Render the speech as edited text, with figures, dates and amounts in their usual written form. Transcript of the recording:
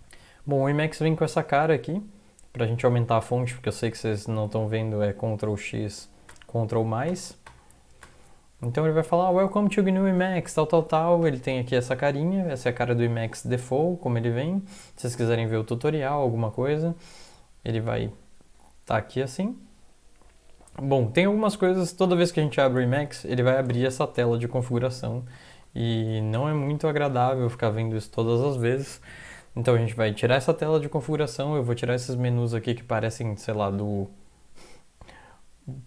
Bom, o Emacs vem com essa cara aqui, pra gente aumentar a fonte, porque eu sei que vocês não estão vendo, é Ctrl X, Ctrl+. Então ele vai falar, Welcome to GNU Emacs, tal, ele tem aqui essa carinha, essa é a cara do Emacs Default, como ele vem. Se vocês quiserem ver o tutorial, alguma coisa, ele vai estar aqui assim. Bom, tem algumas coisas, toda vez que a gente abre o Emacs, ele vai abrir essa tela de configuração, e não é muito agradável ficar vendo isso todas as vezes. Então a gente vai tirar essa tela de configuração, eu vou tirar esses menus aqui que parecem, sei lá, do